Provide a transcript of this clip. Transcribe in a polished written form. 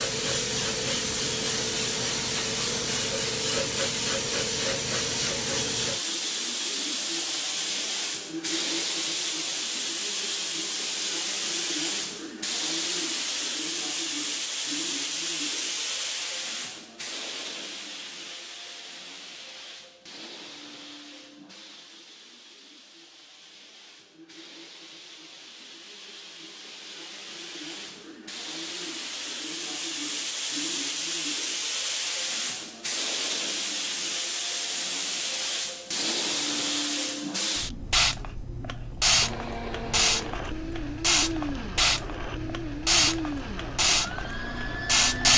(no speech)